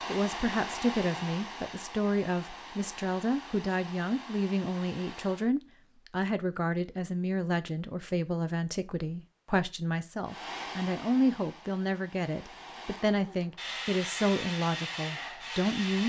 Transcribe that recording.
It was perhaps stupid of me, but the story of Mistrelda, who died young, leaving only 8 children, I had regarded as a mere legend or fable of antiquity. Question myself, and I only hope they'll never get it. But then I think it is so illogical. Don't you?